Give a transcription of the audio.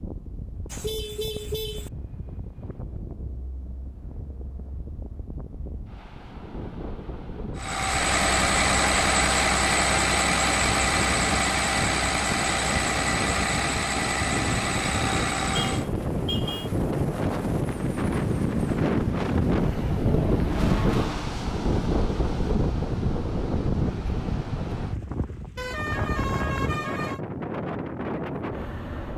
(no speech)